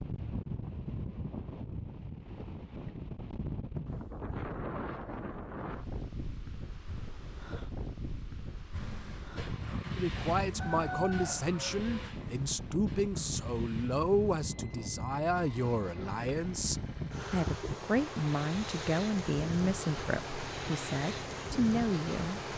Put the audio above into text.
Required my condescension in stooping so low as to desire your alliance? I have a great mind to go and be a misanthrope, he said, to know you.